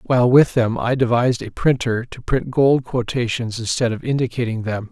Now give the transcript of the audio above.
While with them, I devised a printer to print gold quotations instead of indicating them.